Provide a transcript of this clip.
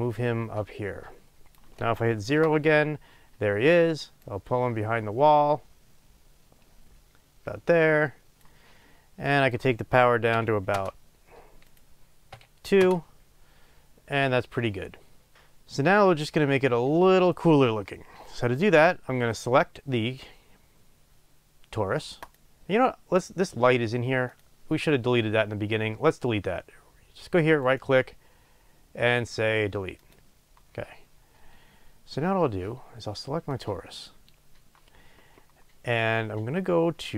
move him up here. Now if I hit 0 again, there he is. I'll pull him behind the wall, about there. And I can take the power down to about 2, and that's pretty good. So now we're just going to make it a little cooler looking. So to do that, I'm going to select the Taurus. You know what? This light is in here. We should have deleted that in the beginning. Let's delete that. Just go here, right click, and say delete. Okay. So now what I'll do is I'll select my Taurus. And I'm going to go to